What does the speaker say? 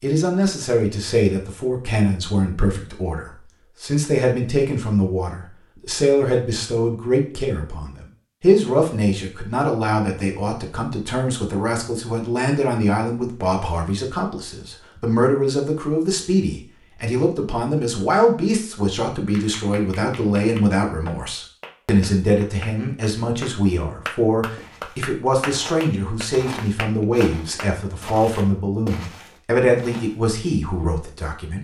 It is unnecessary to say that the 4 cannons were in perfect order. Since they had been taken from the water, the sailor had bestowed great care upon them. His rough nature could not allow that they ought to come to terms with the rascals who had landed on the island with Bob Harvey's accomplices, the murderers of the crew of the Speedy, and he looked upon them as wild beasts which ought to be destroyed without delay and without remorse. And is indebted to him as much as we are, for if it was the stranger who saved me from the waves after the fall from the balloon, evidently it was he who wrote the document.